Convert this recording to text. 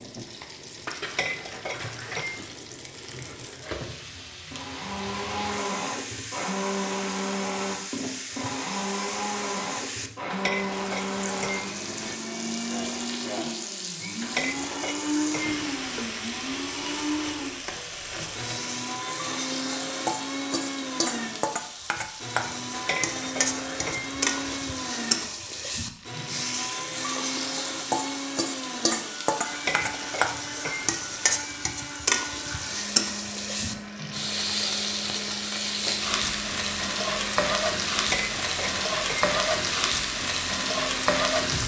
(no speech)